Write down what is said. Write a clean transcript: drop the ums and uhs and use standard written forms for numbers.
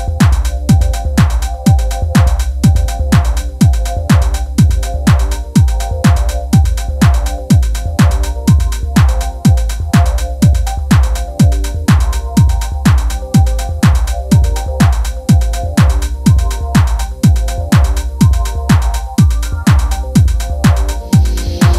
(no speech)